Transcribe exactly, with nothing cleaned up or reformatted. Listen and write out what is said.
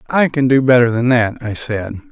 I can do better than that, I said.